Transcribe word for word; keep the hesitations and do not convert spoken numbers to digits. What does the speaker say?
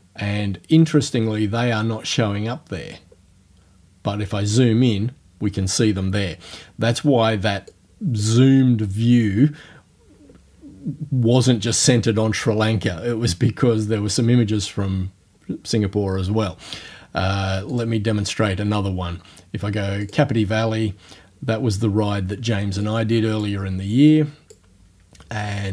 And interestingly, they are not showing up there. But if I zoom in, we can see them there. That's why that zoomed view wasn't just centered on Sri Lanka. It was because there were some images from Singapore as well. Uh, let me demonstrate another one. If I go Kapiti Valley, that was the ride that James and I did earlier in the year. And